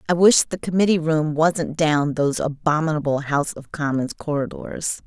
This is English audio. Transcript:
I wish the committee room wasn't down those abominable House of Commons corridors.